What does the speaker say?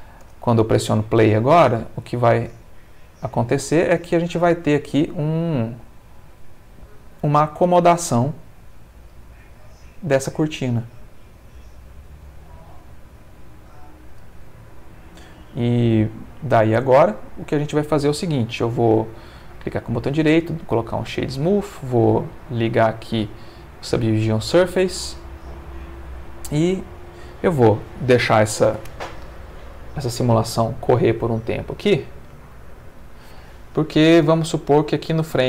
Quando eu pressiono play agora, o que vai acontecer é que a gente vai ter aqui uma acomodação dessa cortina. E daí agora, o que a gente vai fazer é o seguinte, eu vou clicar com o botão direito, colocar um Shade Smooth, vou ligar aqui o Subdivision Surface e eu vou deixar essa simulação correr por um tempo aqui, porque vamos supor que aqui no frame